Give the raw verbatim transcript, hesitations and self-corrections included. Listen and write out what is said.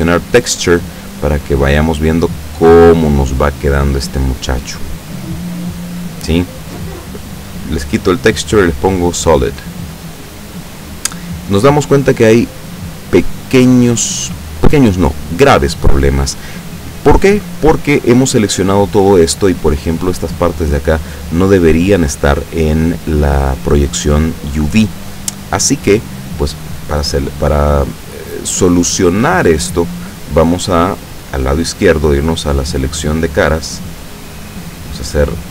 texture para que vayamos viendo cómo nos va quedando este muchacho. ¿Sí? Les quito el texture y les pongo solid. Nos damos cuenta que hay pequeños, pequeños no, graves problemas. ¿Por qué? Porque hemos seleccionado todo esto y, por ejemplo, estas partes de acá no deberían estar en la proyección U V. Así que, pues, para, hacer, para eh, solucionar esto, vamos a, al lado izquierdo, irnos a la selección de caras. Vamos a hacer